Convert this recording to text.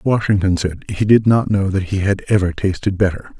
Washington said he did not know that he had ever tasted better.